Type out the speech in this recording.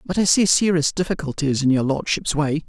but I see serious difficulties in your lordship's way.